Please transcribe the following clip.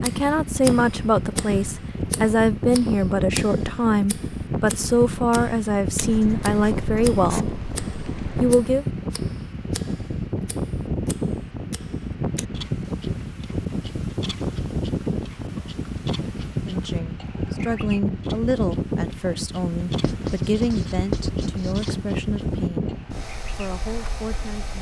I cannot say much about the place, as I have been here but a short time, but so far as I have seen, I like very well. You will give? Struggling a little at first only, but giving vent to no expression of pain for a whole fortnight.